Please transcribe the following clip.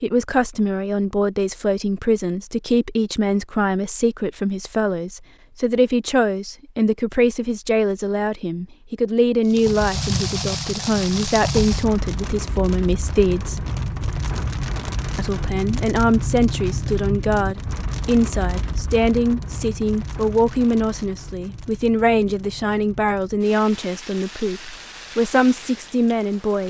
It was customary on board these floating prisons to keep each man's crime a secret from his fellows, so that if he chose, and the caprice of his gaolers allowed him, he could lead a new life in his adopted home without being taunted with his former misdeeds. Battle pen, an armed sentry stood on guard. Inside, standing, sitting, or walking monotonously, within range of the shining barrels in the arm chest on the poop, were some 60 men and boys,